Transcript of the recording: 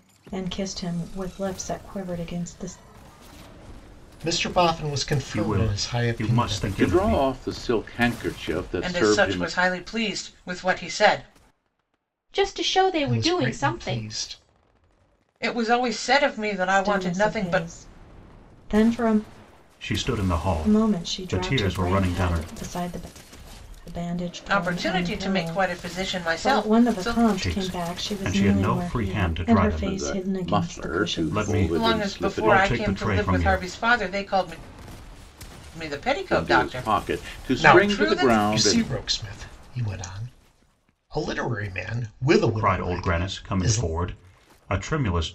and kissed him with lips that quivered against the... Mr. Boffin was confirmed in his high opinion. You must think to draw off the silk handkerchief that served him... And as such was highly pleased with what he said. Just to show they were doing something. Pleased. It was always said of me that I wanted nothing but... Then for a... She stood in the hall. A moment she dropped the tears were running down her beside the bandage. Opportunity to make quite a physician myself. But when the Vicomte came back, she was kneeling no free hand to and her face hidden against the cushions. As long as before I came to live with Harvey's father, they called me the petticoat doctor. Pocket to spring to the ground. You see, Rokesmith, he went on, a literary man with a cried old Grannis, coming forward, a tremulous